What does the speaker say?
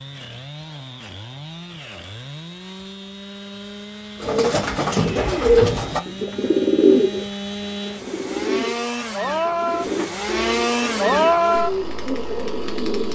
(no speech)